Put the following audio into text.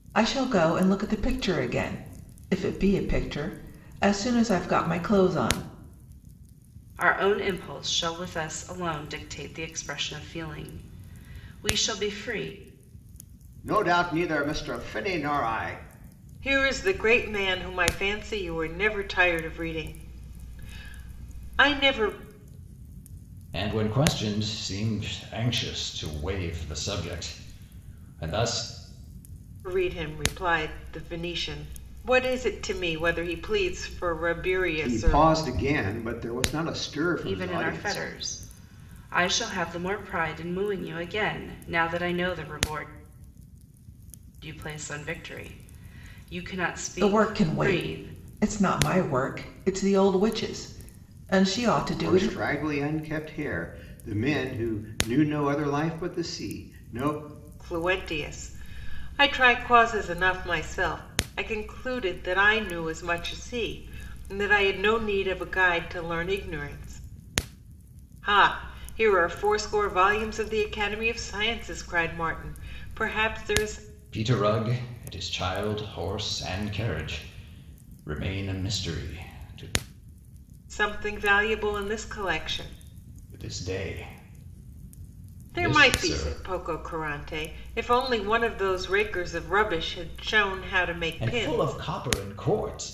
I shall go and look at the picture again, if it be a picture, as soon as I've got my clothes on. Our own impulse shall with us alone dictate the expression of feeling. We shall be free. No doubt neither Mr. Finney nor I. Here is the great man whom I fancy you were never tired of reading. I never... And when questioned, seemed anxious to waive the subject. And thus... Read him, replied the Venetian. What is it to me whether he pleads for Rabirius or... He paused again, but there was not a stir from even in our fetters. I shall have the more pride in wooing you again, now that I know the reward you place on victory. You cannot speak. The work can wait. It's not my work. It's the old witch's. And she ought to do it. Straggly, unkept hair. The men who knew no other life but the sea. No... Cluentius. I tried causes enough myself. I concluded that I knew as much as he, and that I had no need of a guide to learn ignorance. Ha! Here are 80 volumes of the Academy of Sciences, cried Martin. Perhaps there's... Peter Rugg and his child, horse, and carriage remain a mystery to... Something valuable in this collection. To this day. There might be, said Pococurante, if only one of those rakers of rubbish had shown how to make pins. And full of copper and quartz.